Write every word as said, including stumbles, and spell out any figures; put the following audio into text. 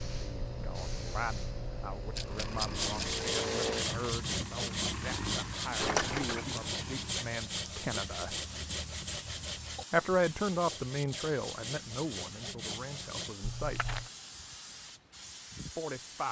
Doggone right. I whipped around my broncs head with a bird stone jack to hire a mule from the bleached man from Canada. After I had turned off the main trail, I met no one until the ranch house was in sight. forty-five